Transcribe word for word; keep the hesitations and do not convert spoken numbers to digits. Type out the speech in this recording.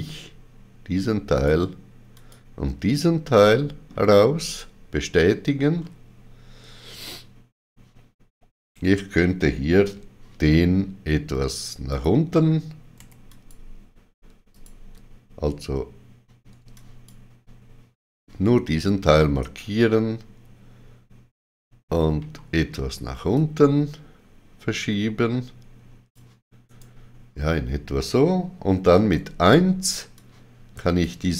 ich diesen Teil und diesen Teil raus, bestätigen. Ich könnte hier den etwas nach unten, also nur diesen Teil markieren und etwas nach unten verschieben. Ja, in etwa so. Und dann mit eins kann ich diese